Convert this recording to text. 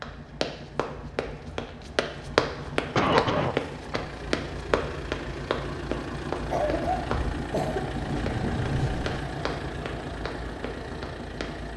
(no speech)